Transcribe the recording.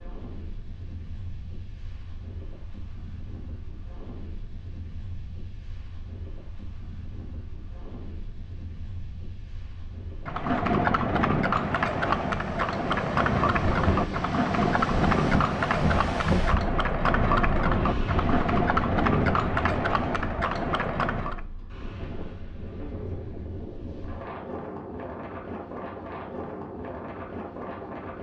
(no speech)